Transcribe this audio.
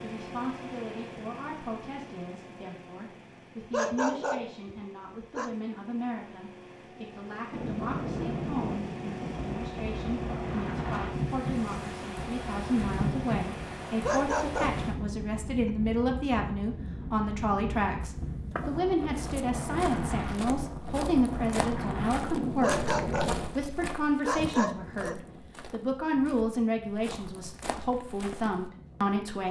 The responsibility for our protest is, therefore, with the administration and not with the women of America. If the lack of democracy at home and the administration and its fight for democracy 3,000 miles away, a fourth detachment was arrested in the middle of the avenue on the trolley tracks. The women had stood as silent sentinels, holding the president on eloquent words. Whispered conversations were heard. The book on rules and regulations was hopefully thumbed on its way.